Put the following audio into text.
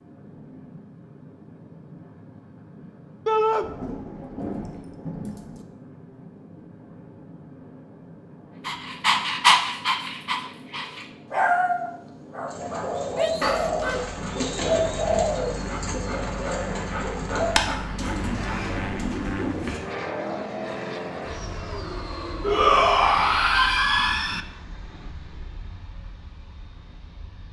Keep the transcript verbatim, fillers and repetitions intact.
(no speech)